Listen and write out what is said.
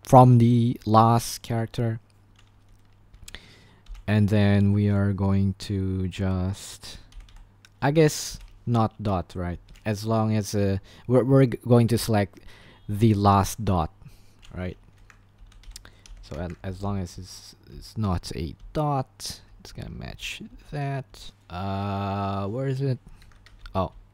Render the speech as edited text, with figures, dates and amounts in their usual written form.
from the last character. And then we are going to just, I guess, not dot, right? As long as we're going to select the last dot, right? So as long as it's not a dot, it's gonna match that. Where is it? Oh,